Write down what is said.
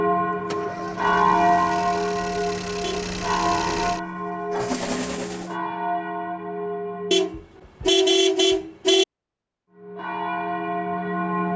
(no speech)